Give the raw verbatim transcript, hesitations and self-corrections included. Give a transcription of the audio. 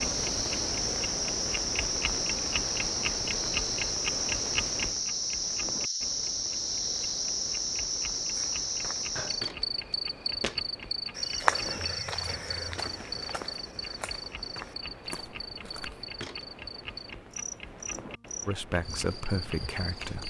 Respects a perfect character.